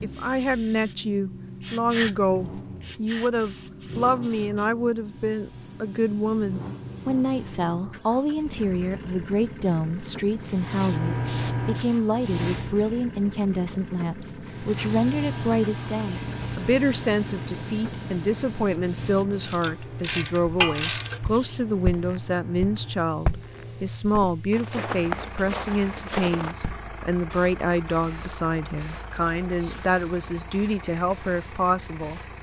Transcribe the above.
If I had met you long ago, you would have loved me and I would have been a good woman. When night fell, all the interior of the great dome, streets and houses, became lighted with brilliant incandescent lamps, which rendered it bright as day. A bitter sense of defeat and disappointment filled his heart as he drove away. Close to the window sat Min's child, his small, beautiful face pressed against the panes, and the bright-eyed dog beside him, kind and that it was his duty to help her if possible.